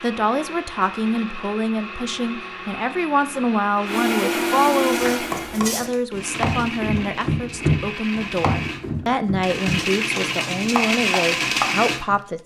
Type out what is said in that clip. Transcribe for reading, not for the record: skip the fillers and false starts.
The dollies were talking and pulling and pushing, and every once in a while one would fall over and the others would step on her in their efforts to open the door. That night, when Boots was the only one awake, out popped a